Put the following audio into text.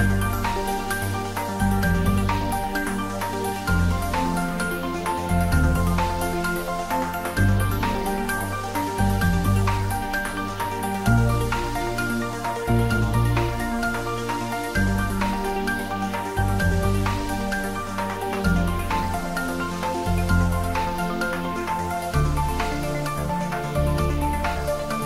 (no speech)